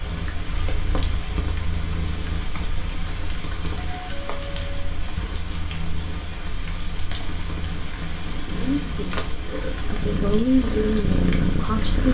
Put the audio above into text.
Wednesday, as the lonely little man cautiously